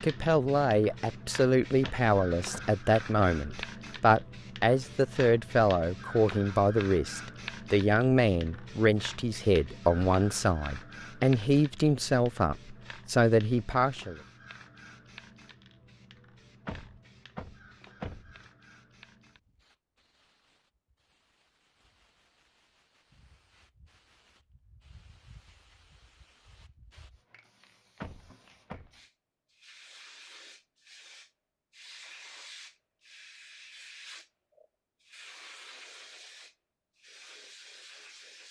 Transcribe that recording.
Capel lay absolutely powerless at that moment, but as the third fellow caught him by the wrist, the young man wrenched his head on one side and heaved himself up so that he partially...